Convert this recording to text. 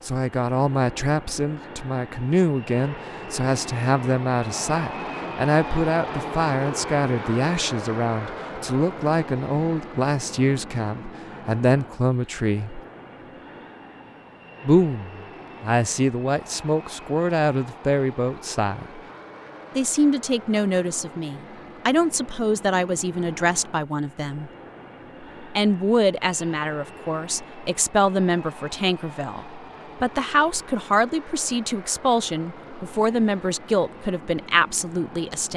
So I got all my traps into my canoe again so as to have them out of sight, and I put out the fire and scattered the ashes around to look like an old last year's camp, and then climb a tree. Boom! I see the white smoke squirt out of the ferry boat's side. They seem to take no notice of me. I don't suppose that I was even addressed by one of them, and would, as a matter of course, expel the member for Tankerville. But the House could hardly proceed to expulsion before the member's guilt could have been absolutely established.